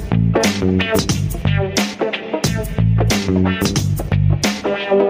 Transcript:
(no speech)